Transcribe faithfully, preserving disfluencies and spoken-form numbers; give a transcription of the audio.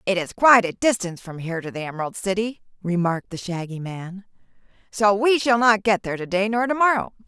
"It is quite a distance from here to the Emerald City," remarked the Shaggy Man. "So we shall not get there today nor tomorrow.